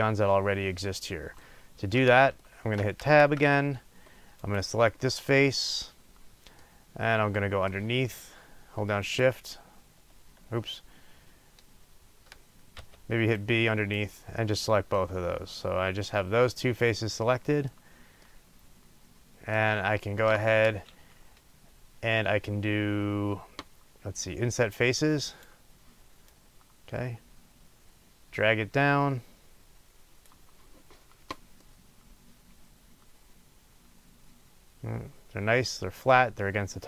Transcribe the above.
polygons that already exist here. To do that, I'm going to hit Tab again. I'm going to select this face, and I'm going to go underneath, hold down Shift, oops, maybe hit B underneath, and just select both of those. So I just have those two faces selected, and I can go ahead and I can do, let's see, Inset Faces. Okay, drag it down. They're nice, they're flat, they're against the